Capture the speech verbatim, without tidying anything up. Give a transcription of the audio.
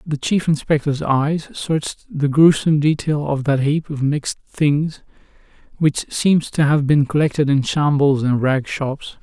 The Chief Inspector's eyes searched the gruesome detail of that heap of mixed things, which seems to have been collected in shambles and rag shops.